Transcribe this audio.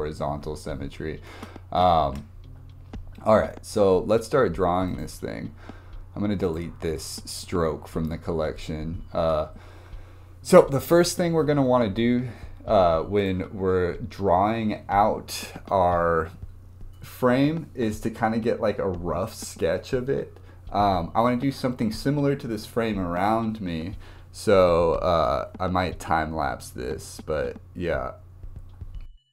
horizontal symmetry. All right, so let's start drawing this thing. I'm going to delete this stroke from the collection. So the first thing we're going to want to do when we're drawing out our frame is to kind of get like a rough sketch of it. I want to do something similar to this frame around me, so I might time lapse this, but yeah.